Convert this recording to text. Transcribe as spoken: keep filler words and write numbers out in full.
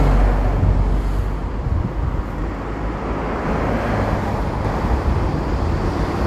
(no speech)